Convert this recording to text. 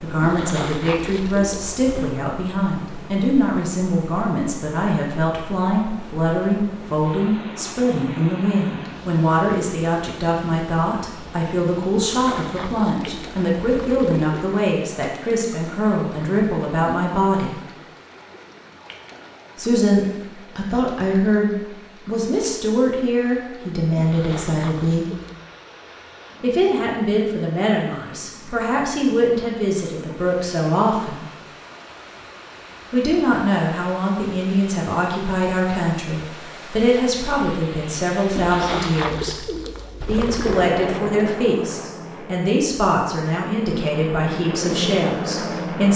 The garments of the victory thrust stiffly out behind, and do not resemble garments that I have felt flying, fluttering, folding, spreading in the wind. When water is the object of my thought, I feel the cool shock of the plunge, and the quick yielding of the waves that crisp and curl and ripple about my body. Susan, I thought I heard... Was Miss Stewart here? He demanded excitedly. If it hadn't been for the meadow mice, perhaps he wouldn't have visited the brook so often. We do not know how long the Indians have occupied our country, but it has probably been several thousand years. Beings collected for their feasts, and these spots are now indicated by heaps of shells.